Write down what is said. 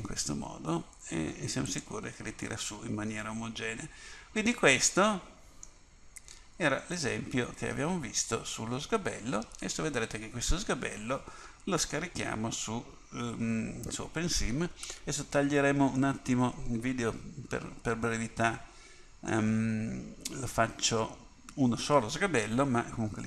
in questo modo e siamo sicuri che li tira su in maniera omogenea. Quindi questo era l'esempio che abbiamo visto sullo sgabello. Adesso vedrete che questo sgabello lo scarichiamo su OpenSim. Adesso taglieremo un attimo il video per brevità, lo faccio uno solo sgabello, ma comunque